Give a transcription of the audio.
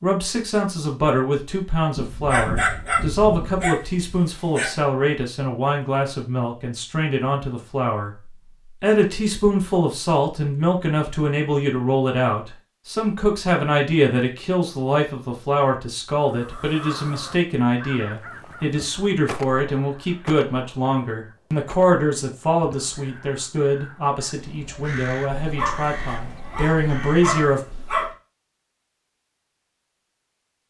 Rub 6 ounces of butter with 2 pounds of flour. Dissolve a couple of teaspoonsful of saleratus in a wine glass of milk and strain it onto the flour. Add a teaspoonful of salt and milk enough to enable you to roll it out. Some cooks have an idea that it kills the life of the flour to scald it, but it is a mistaken idea. It is sweeter for it and will keep good much longer. In the corridors that follow the suite there stood, opposite to each window, a heavy tripod, bearing a brazier of